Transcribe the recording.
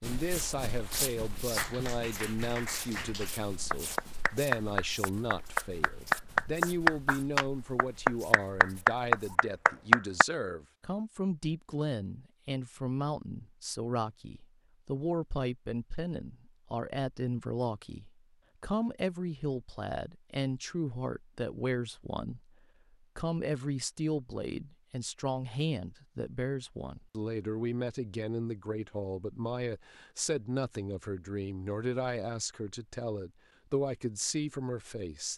In this I have failed, but when I denounce you to the council, then I shall not fail. Then you will be known for what you are and die the death that you deserve. Come from deep glen and from mountain so rocky, the warpipe and pennon are at Inverlochie. Come every hill plaid and true heart that wears one. Come every steel blade and strong hand that bears one. Later we met again in the great hall, but Maya said nothing of her dream, nor did I ask her to tell it, though I could see from her face